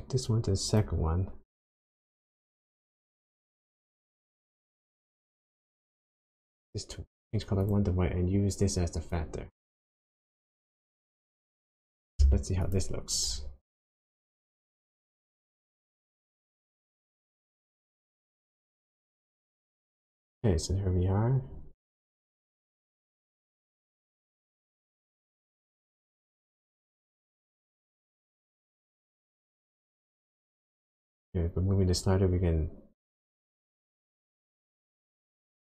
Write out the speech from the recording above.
this one to the second one. Just to change color 1 to white and use this as the factor. So let's see how this looks. Okay, so here we are. Okay, by moving the slider, we can